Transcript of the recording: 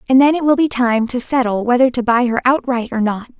and then it will be time to settle whether to buy her outright or not.